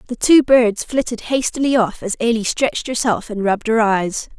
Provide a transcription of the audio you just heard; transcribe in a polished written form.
The two birds flitted hastily off as Ailey stretched herself and rubbed her eyes.